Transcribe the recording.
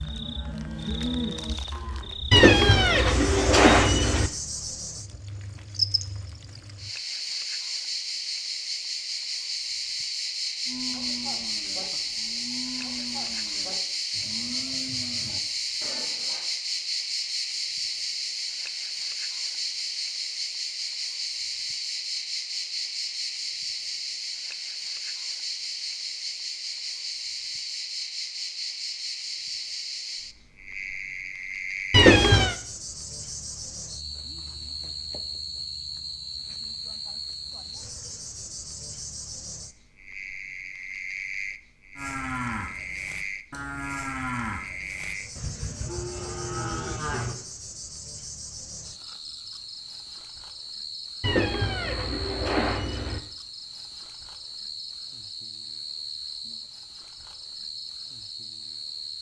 (no speech)